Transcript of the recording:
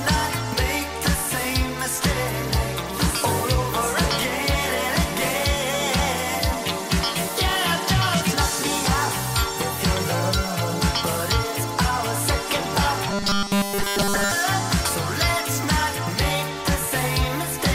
(no speech)